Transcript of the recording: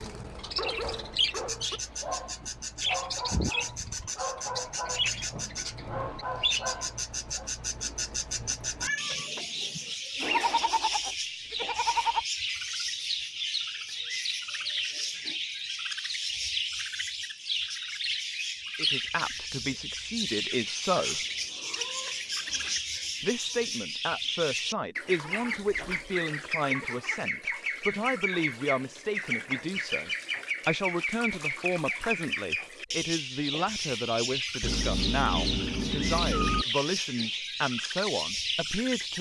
It is apt to be succeeded is so. This statement, at first sight, is one to which we feel inclined to assent, but I believe we are mistaken if we do so. I shall return to the former presently. It is the latter that I wish to discuss now. Desires, volitions, and so on appeared to